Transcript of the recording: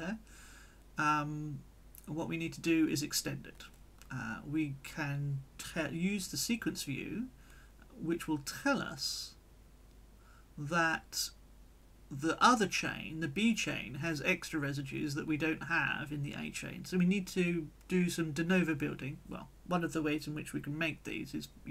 there. What we need to do is extend it. We can use the sequence view, which will tell us that the other chain, the B chain, has extra residues that we don't have in the A chain. So we need to do some de novo building. Well, one of the ways in which we can make these is